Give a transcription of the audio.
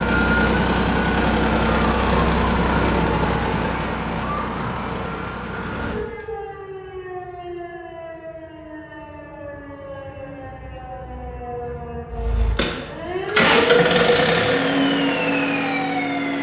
(no speech)